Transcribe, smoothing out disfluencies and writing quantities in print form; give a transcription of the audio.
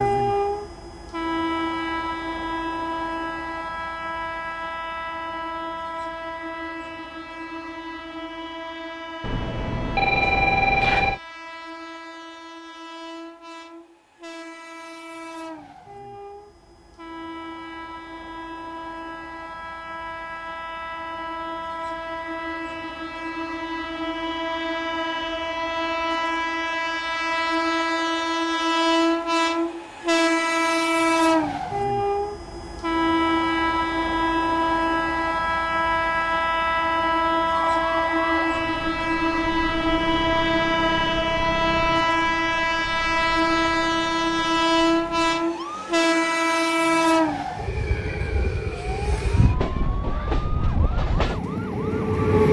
(no speech)